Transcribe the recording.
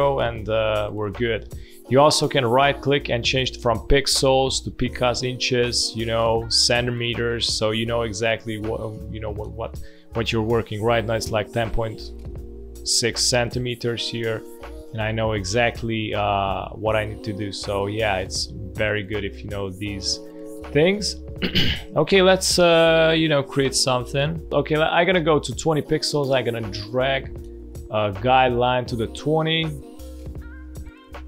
and we're good. You also can right click and change from pixels to picas, inches, you know, centimeters, so you know exactly what you're working. Right now it's like 10.6 centimeters here, and I know exactly what I need to do. So yeah, it's very good if you know these things. Okay, let's you know, create something. Okay, I'm gonna go to 20 pixels. I'm gonna drag a guideline to the 20.